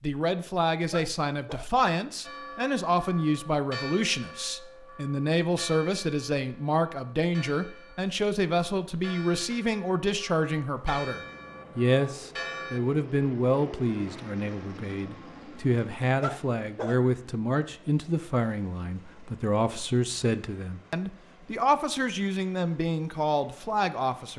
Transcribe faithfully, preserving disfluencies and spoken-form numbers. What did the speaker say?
The red flag is a sign of defiance and is often used by revolutionists. In the naval service, it is a mark of danger and shows a vessel to be receiving or discharging her powder. Yes, they would have been well pleased, our naval brigade, to have had a flag wherewith to march into the firing line, but their officers said to them. And the officers using them being called flag officers.